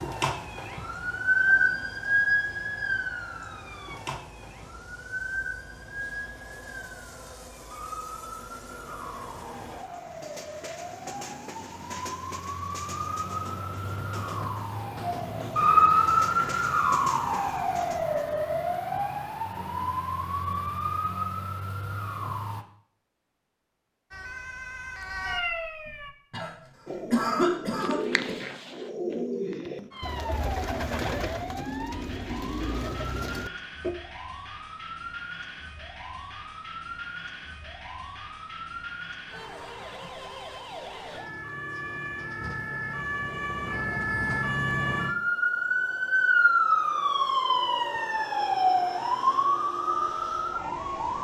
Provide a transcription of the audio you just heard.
(no speech)